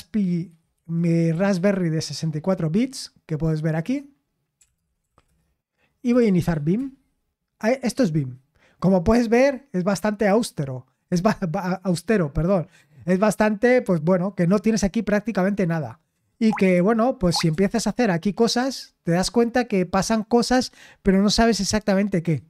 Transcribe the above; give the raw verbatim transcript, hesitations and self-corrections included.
Raspi, mi Raspberry de sesenta y cuatro bits, que puedes ver aquí. Y voy a iniciar B I M. Esto es B I M. Como puedes ver, es bastante austero. Es ba austero, perdón. Es bastante, pues bueno, que no tienes aquí prácticamente nada. Y que, bueno, pues si empiezas a hacer aquí cosas, te das cuenta que pasan cosas, pero no sabes exactamente qué.